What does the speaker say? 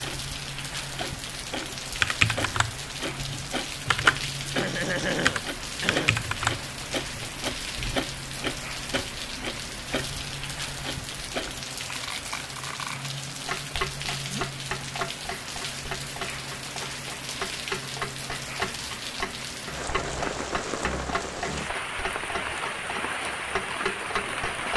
(no speech)